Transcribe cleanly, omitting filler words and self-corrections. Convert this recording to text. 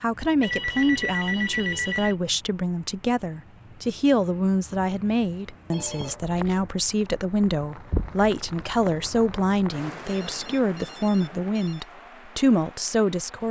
How could I make it plain to Alan and Teresa that I wished to bring them together, to heal the wounds that I had made? Lenses that I now perceived at the window, light and color so blinding that they obscured the form of the wind, tumult so discordant